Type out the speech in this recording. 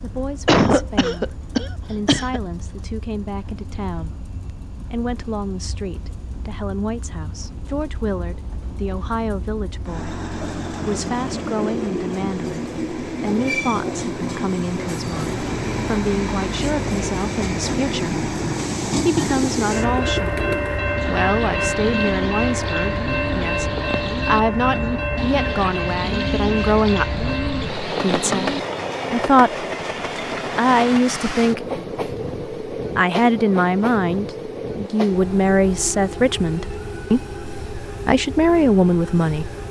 The boys' plans failed, and in silence the two came back into town and went along the street to Helen White's house. George Willard, the Ohio village boy, was fast growing into manhood, and new thoughts had been coming into his mind. From being quite sure of himself in his future, he becomes not at all sure. Well, I've stayed here in Winesburg, yes. I have not yet gone away, but I'm growing up, he would say. I used to think, I had it in my mind, you would marry Seth Richmond. I should marry a woman with money.